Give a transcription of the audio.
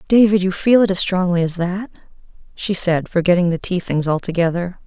"David, you feel it as strongly as that?" she said, forgetting the tea things altogether.